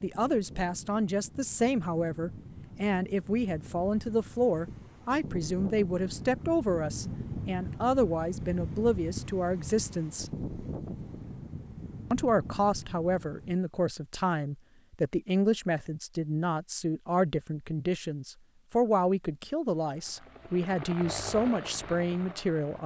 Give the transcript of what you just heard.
The others passed on just the same, however, and if we had fallen to the floor I presume they would have stepped over us, and otherwise been oblivious to our existence. We found to our cost, however, in the course of time, that the English methods did not suit our different conditions, for while we could kill the lice we had to use so much spraying material